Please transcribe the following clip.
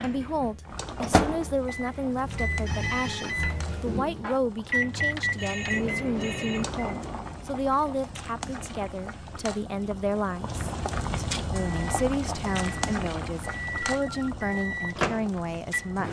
And behold, as soon as there was nothing left of her but ashes, the white robe became changed again and resumed its human form. So they all lived happily together till the end of their lives. Ruining cities, towns, and villages, pillaging, burning, and carrying away as much